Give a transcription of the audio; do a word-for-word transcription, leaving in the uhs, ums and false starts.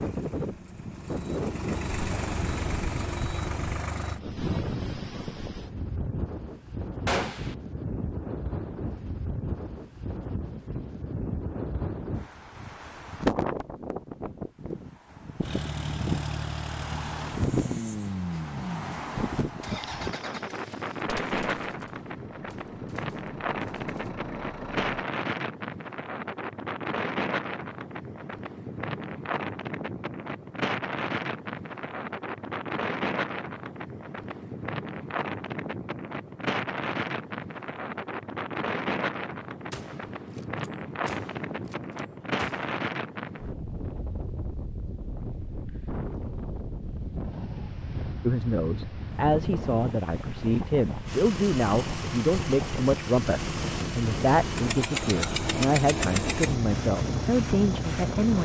to his nose, as he saw that I perceived him. "Will do now, if you don't make too much rumpus." And with that he disappeared, and I had time to pity myself. So dangerous that anyone